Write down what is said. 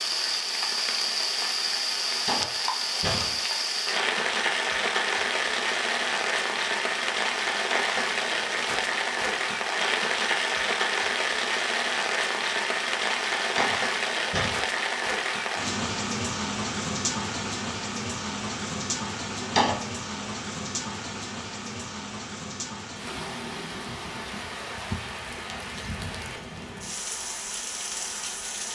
(no speech)